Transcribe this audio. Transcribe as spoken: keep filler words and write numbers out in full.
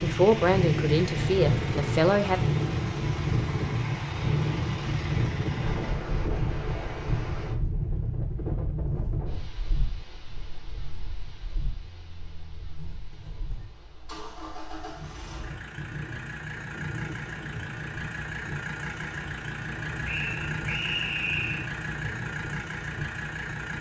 Before Brandon could interfere, the fellow had